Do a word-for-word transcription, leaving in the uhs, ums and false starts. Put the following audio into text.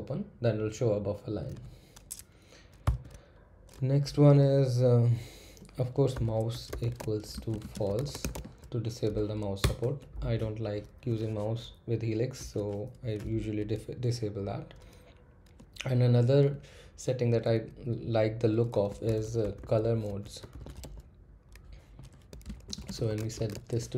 open, then it will show a buffer line. Next one is uh, of course mouse equals to false to disable the mouse support. I don't like using mouse with Helix, so I usually disable that. And another setting that I like the look of is uh, color modes. So when we set this to